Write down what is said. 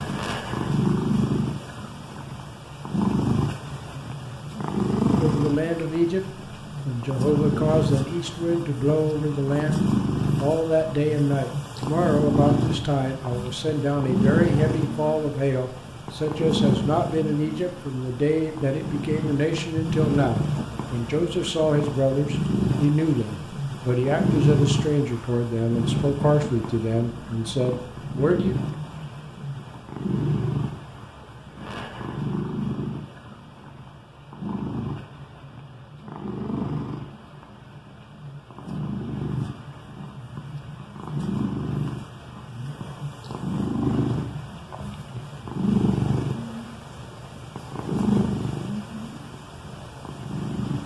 over the land of Egypt, and Jehovah caused an east wind to blow over the land all that day and night. Tomorrow, about this time, I will send down a very heavy fall of hail, such as has not been in Egypt from the day that it became a nation until now. When Joseph saw his brothers, he knew them, but he acted as a stranger toward them and spoke harshly to them and said, Where do you...